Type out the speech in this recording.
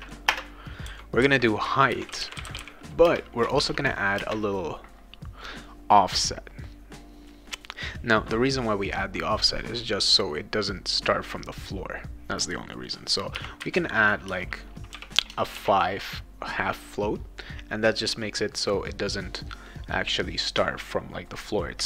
we're gonna do height, but we're also gonna add a little offset. Now the reason why we add the offset is just so it doesn't start from the floor. That's the only reason. So we can add like a 5 half float, and that just makes it so it doesn't actually start from like the floor itself.